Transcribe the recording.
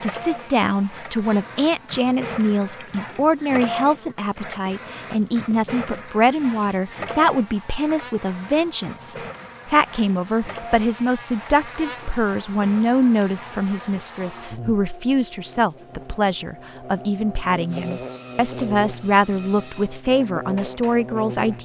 to sit down to one of Aunt Janet's meals in ordinary health and appetite and eat nothing but bread and water, that would be penance with a vengeance. Pat came over, but his most seductive purrs won no notice from his mistress, who refused herself the pleasure of even patting him. The rest of us rather looked with favor on the Story Girl's idea